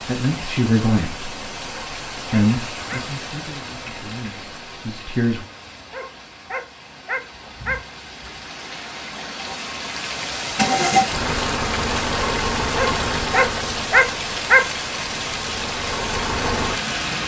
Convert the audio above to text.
At length she revived, and, as he seated opposite her knee, his tears